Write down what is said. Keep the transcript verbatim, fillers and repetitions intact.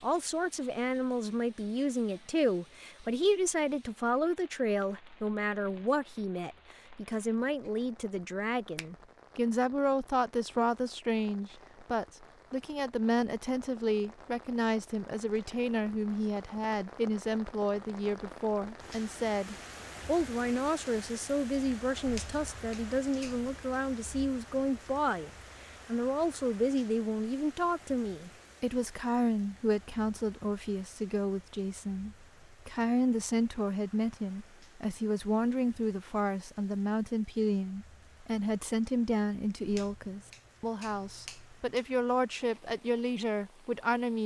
All sorts of animals might be using it too, but he decided to follow the trail no matter what he met, because it might lead to the dragon. Genzaburo thought this rather strange, but, looking at the man attentively, recognized him as a retainer whom he had had in his employ the year before, and said, "Old Rhinoceros is so busy brushing his tusks that he doesn't even look around to see who's going by. And they're all so busy they won't even talk to me." It was Chiron who had counseled Orpheus to go with Jason. Chiron the centaur had met him as he was wandering through the forest on the mountain Pelion, and had sent him down into Iolcus' house. "But if your lordship at your leisure would honor me